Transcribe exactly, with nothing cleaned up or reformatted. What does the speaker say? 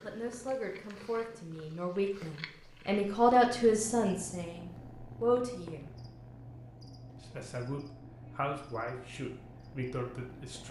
Let no sluggard come forth to me, nor weakling. And he called out to his sons, saying, Woe to you! As a good housewife should, retorted